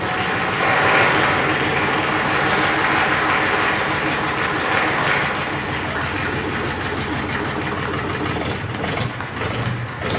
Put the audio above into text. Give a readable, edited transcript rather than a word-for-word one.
(no speech)